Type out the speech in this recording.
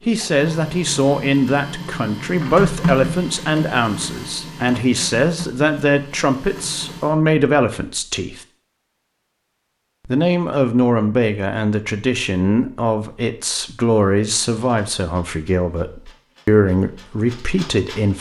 He says that he saw in that country both elephants and ounces, and he says that their trumpets are made of elephants' teeth. The name of Norumbega and the tradition of its glories survived Sir Humphrey Gilbert during repeated